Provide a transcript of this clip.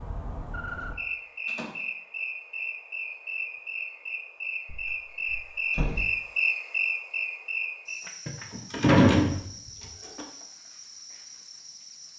(no speech)